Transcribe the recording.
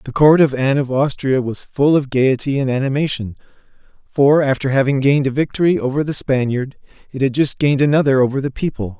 The court of Anne of Austria was full of gaiety and animation, for, after having gained a victory over the Spaniard, it had just gained another over the people.